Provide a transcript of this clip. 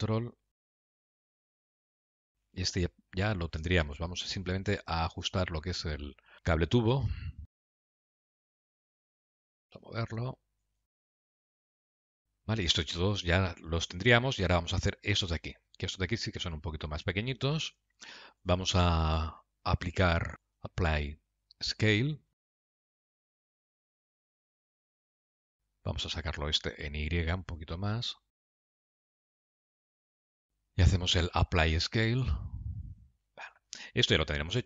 control. Y este ya lo tendríamos. Vamos simplemente a ajustar lo que es el cable tubo. Vamos a moverlo. Vale, y estos dos ya los tendríamos. Y ahora vamos a hacer estos de aquí. Que estos de aquí sí que son un poquito más pequeñitos. Vamos a aplicar Apply Scale. Vamos a sacarlo este en Y un poquito más. Y hacemos el Apply Scale. Vale. Esto ya lo tendremos hecho.